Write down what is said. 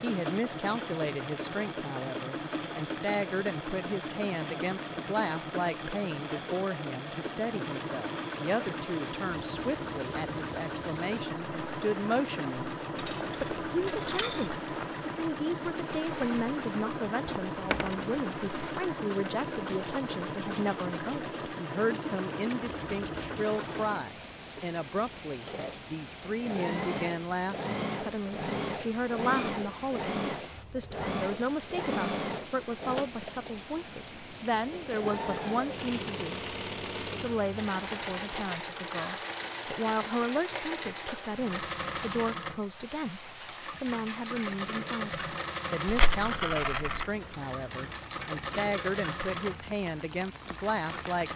He had miscalculated his strength, however, and staggered and put his hand against the glass-like pane before him to steady himself. The other two turned swiftly at his exclamation and stood motionless. But he was a gentleman, and these were the days when men did not revenge themselves on women who frankly rejected the attentions they had never encouraged. He heard some indistinct shrill cry, and abruptly these three men began laughing. Suddenly he heard a laugh from the hall again. This time there was no mistake about it, for it was followed by several voices. Then there was but one thing to do: to lay the matter before the parents of the girl. But while her alert senses took that in, the door closed again. The man had remained inside. Had miscalculated his strength, however, and staggered and put his hand against the glass-like